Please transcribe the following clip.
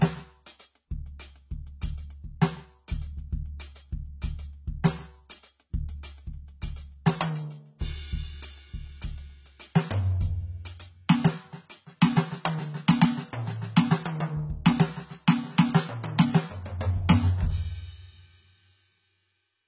(no speech)